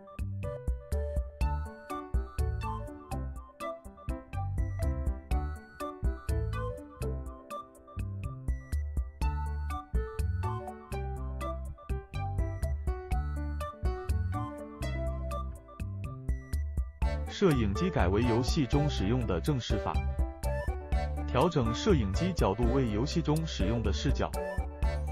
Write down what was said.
摄影机改为游戏中使用的正视法。调整摄影机角度为游戏中使用的视角。